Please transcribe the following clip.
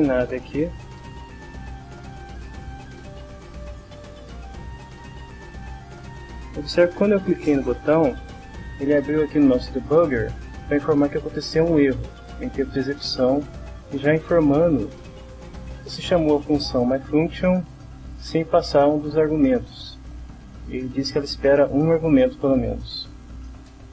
ना देखिए observe quando eu cliquei no botão, ele abriu aqui no nosso debugger para informar que aconteceu um erro em tempo de execução, e já informando que se chamou a função myFunction sem passar um dos argumentos. Ele diz que ela espera um argumento pelo menos.